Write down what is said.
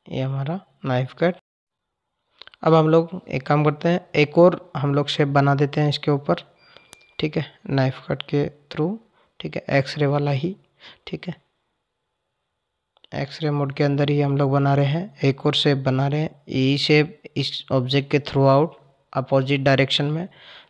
ये हमारा knife cut. अब हम लोग एक काम करते हैं, एक और हम लोग शेप बना देते हैं इसके ऊपर, ठीक है, नाइफ कट के थ्रू, ठीक है, एक्सरे वाला ही, ठीक है, एक्सरे मोड के अंदर ही हम लोग बना रहे हैं, एक और शेप बना रहे हैं। यही शेप इस ऑब्जेक्ट के थ्रू आउट अपोजिट डायरेक्शन में